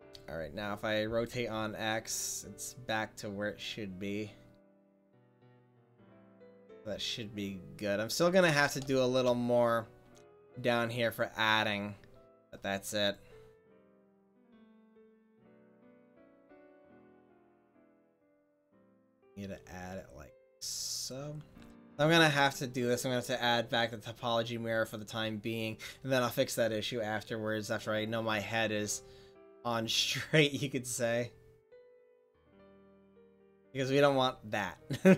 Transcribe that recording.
Alright, now if I rotate on X, it's back to where it should be. That should be good. I'm still gonna have to do a little more down here for adding, but that's it. Need to add it like so. I'm gonna have to do this. I'm gonna have to add back the topology mirror for the time being, and then I'll fix that issue afterwards, after I know my head is on straight, you could say. Because we don't want that.